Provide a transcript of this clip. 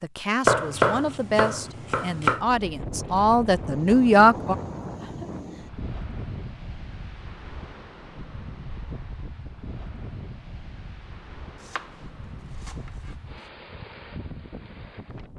The cast was one of the best, and the audience all that the New York...